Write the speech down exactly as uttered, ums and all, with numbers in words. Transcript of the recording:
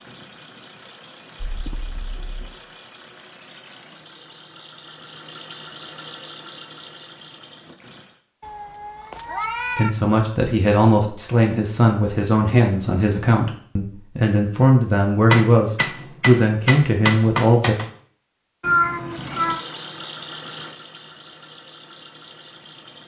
insomuch that he had almost slain his son with his own hands on his account, and informed them where he was, who then came to him with all their